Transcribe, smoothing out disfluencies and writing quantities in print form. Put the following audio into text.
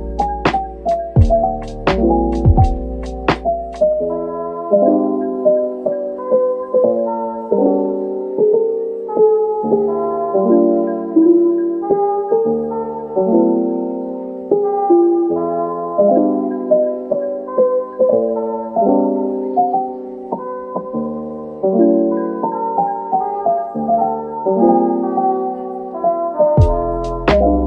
(no speech)